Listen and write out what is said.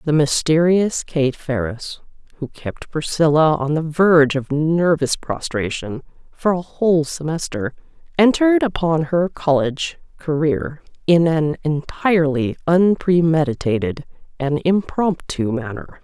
The mysterious Kate Ferris, who kept Priscilla on the verge of nervous prostration for a whole semester, entered upon her college career in an entirely unpremeditated and impromptu manner.